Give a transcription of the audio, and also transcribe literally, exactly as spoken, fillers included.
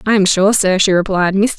"I am sure, sir," she replied. "Mister